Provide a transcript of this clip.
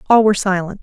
All were silent.